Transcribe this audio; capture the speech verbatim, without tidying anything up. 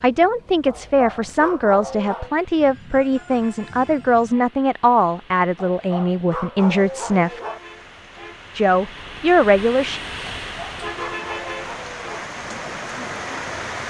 I don't think it's fair for some girls to have plenty of pretty things and other girls nothing at all, added little Amy with an injured sniff. Joe, you're a regular sh-